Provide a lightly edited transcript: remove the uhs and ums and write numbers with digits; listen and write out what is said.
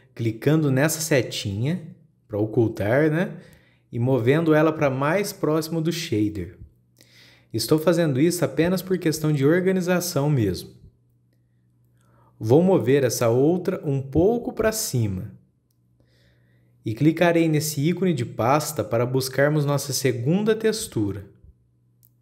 clicando nessa setinha para ocultar, né? E movendo ela para mais próximo do shader. Estou fazendo isso apenas por questão de organização mesmo. Vou mover essa outra um pouco para cima. E clicarei nesse ícone de pasta para buscarmos nossa segunda textura.